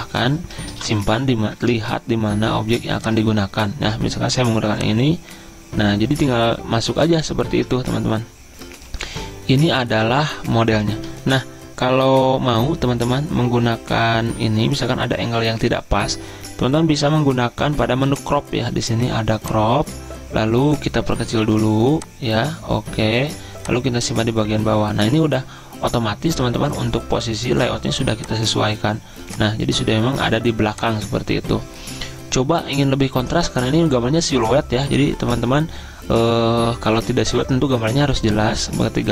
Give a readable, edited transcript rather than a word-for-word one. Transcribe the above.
silahkan simpan, lihat di mana objek yang akan digunakan. Nah, misalkan saya menggunakan ini. Nah, jadi tinggal masuk aja seperti itu, teman-teman. Ini adalah modelnya. Nah, kalau mau teman-teman menggunakan ini, misalkan ada angle yang tidak pas, teman-teman bisa menggunakan pada menu crop ya. Di sini ada crop, lalu kita perkecil dulu ya. Oke. Lalu kita simpan di bagian bawah. Nah, ini udah otomatis teman-teman, untuk posisi layoutnya sudah kita sesuaikan. Nah, jadi sudah memang ada di belakang seperti itu. Coba ingin lebih kontras karena ini gambarnya siluet ya. Jadi teman-teman kalau tidak siluet tentu gambarnya harus jelas. Berarti